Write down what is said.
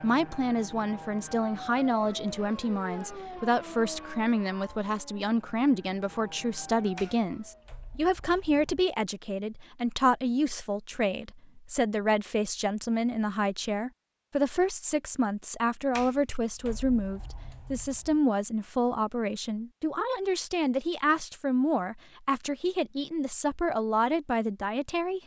My plan is one for instilling high knowledge into empty minds, without first cramming them with what has to be uncrammed again before true study begins." "You have come here to be educated and taught a useful trade," said the red-faced gentleman in the high chair. For the first 6 months after Oliver Twist was removed, the system was in full operation. "Do I understand that he asked for more after he had eaten the supper allotted by the dietary?"